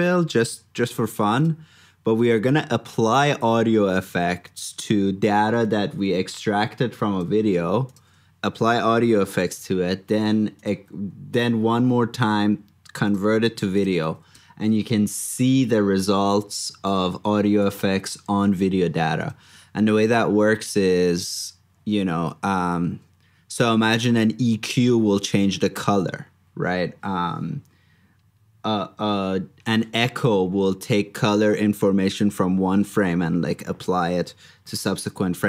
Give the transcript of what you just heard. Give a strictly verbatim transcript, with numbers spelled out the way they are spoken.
just, just for fun, but we are going to apply audio effects to data that we extracted from a video, apply audio effects to it, then, then one more time convert it to video. And you can see the results of audio effects on video data. And the way that works is, you know, um, so imagine an E Q will change the color, right? Um, uh, uh, an echo will take color information from one frame and like apply it to subsequent frames.